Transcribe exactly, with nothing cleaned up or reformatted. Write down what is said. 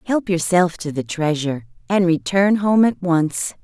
Help yourself to the treasure and return home at once.